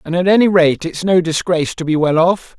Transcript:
and at any rate it's no disgrace to be well off.